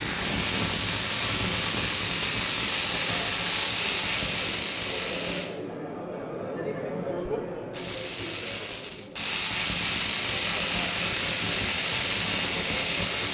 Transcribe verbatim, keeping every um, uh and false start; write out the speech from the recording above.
(no speech)